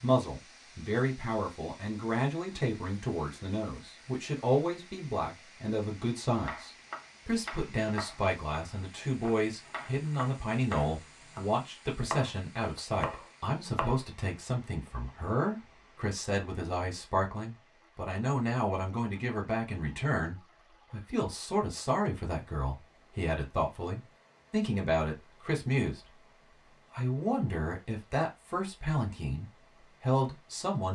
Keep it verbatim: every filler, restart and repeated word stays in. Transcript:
Muzzle, very powerful and gradually tapering towards the nose, which should always be black and of a good size. Chris put down his spyglass and the two boys, hidden on the piney knoll, watched the procession out of sight. "I'm supposed to take something from her?" Chris said with his eyes sparkling. "But I know now what I'm going to give her back in return. I feel sort of sorry for that girl," he added thoughtfully. Thinking about it, Chris mused. "I wonder if that first palanquin held someone